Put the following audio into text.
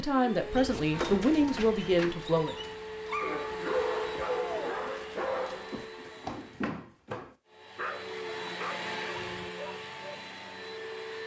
time that presently the winnings will begin to flow in.